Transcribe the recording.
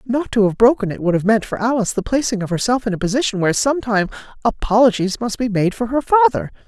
Not to have broken it would have meant for Alice the placing of herself in a position where sometime apologies must be made for her father.